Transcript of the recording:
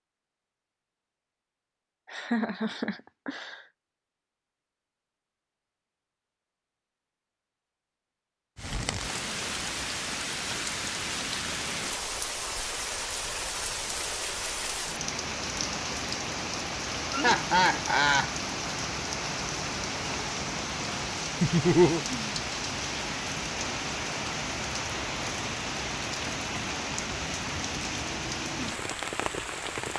(no speech)